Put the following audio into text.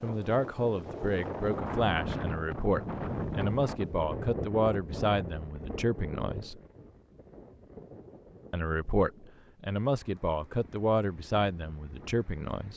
From the dark hull of the brig broke a flash and a report, and a musket ball cut the water beside them with a chirping noise.